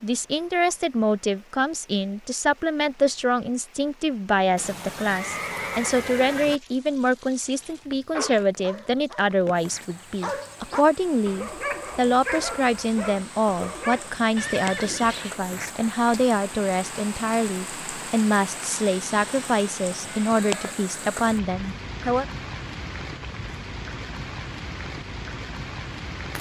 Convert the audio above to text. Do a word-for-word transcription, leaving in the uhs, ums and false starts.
Disinterested motive comes in to supplement the strong instinctive bias of the class, and so to render it even more consistently conservative than it otherwise would be. Accordingly, the law prescribes in them all what kinds they are to sacrifice and how they are to rest entirely, and must slay sacrifices in order to feast upon them. What?